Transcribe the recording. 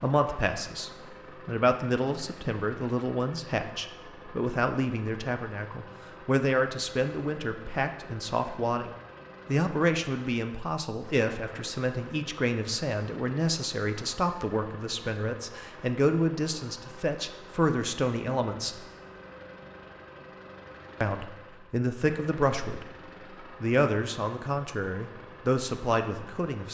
A month passes. At about the middle of September the little ones hatch, but without leaving their tabernacle, where they are to spend the winter packed in soft wadding. The operation would be impossible if, after cementing each grain of sand, it were necessary to stop the work of the spinnerets and go to a distance to fetch further stony elements. In the thick of the brushwood. The others, on the contrary, those supplied with a coating of